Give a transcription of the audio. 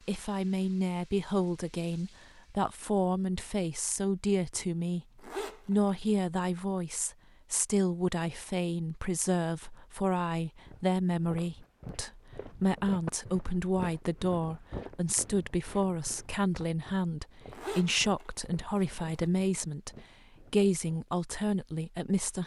if I may ne'er behold again that form and face so dear to me, nor hear thy voice, still would I fain preserve for aye their memory. My aunt opened wide the door and stood before us, candle in hand, in shocked and horrified amazement, gazing alternately at Mr.